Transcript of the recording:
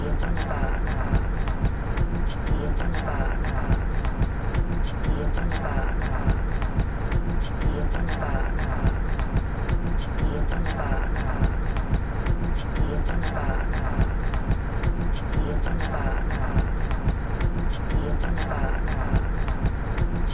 (no speech)